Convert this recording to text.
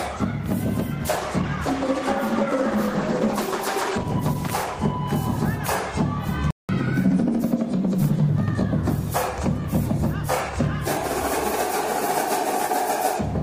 (no speech)